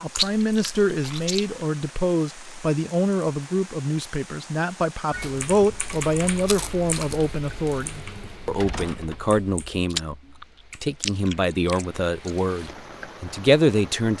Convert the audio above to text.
A prime minister is made or deposed by the owner of a group of newspapers, not by popular vote or by any other form of open authority. Open, and the cardinal came out, taking him by the arm without a word, and together they turned